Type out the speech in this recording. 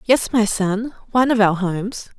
Yes, my son, one of our homes.